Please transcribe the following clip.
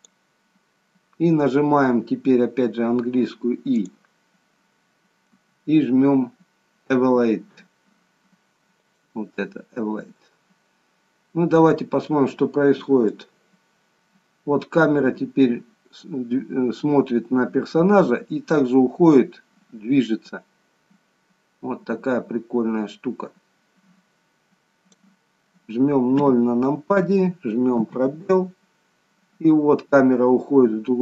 И нажимаем теперь опять же английскую И жмем Evaluate. Вот это Evaluate. Ну давайте посмотрим, что происходит. Вот камера теперь смотрит на персонажа и также уходит, движется. Вот такая прикольная штука. Жмем 0 на нампаде, жмем пробел. И вот камера уходит в другую